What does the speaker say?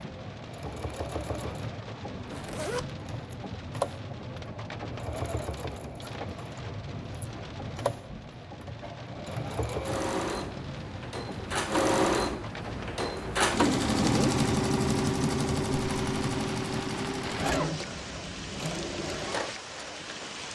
(no speech)